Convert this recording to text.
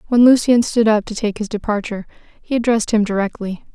When Lucien stood up to take his departure, he addressed him directly.